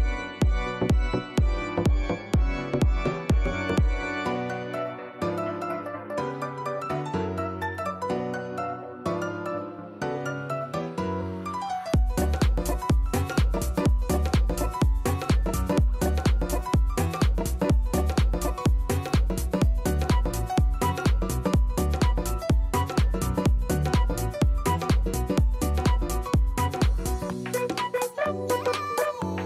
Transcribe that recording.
(no speech)